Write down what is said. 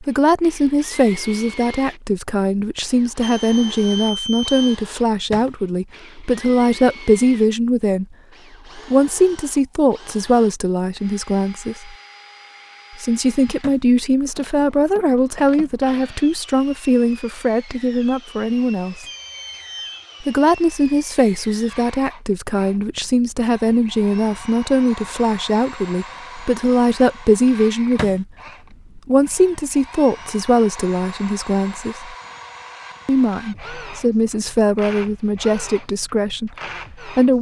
The gladness in his face was of that active kind which seems to have energy enough not only to flash outwardly, but to light up busy vision within. One seemed to see thoughts as well as delight in his glances. "Since you think it my duty, Mr. Fairbrother, I will tell you that I have too strong a feeling for Fred to give him up for anyone else." The gladness in his face was of that active kind which seems to have energy enough not only to flash outwardly, but to light up busy vision within. One seemed to see thoughts as well as delight in his glances. "Mine," said Mrs. Fairbrother with majestic discretion, and a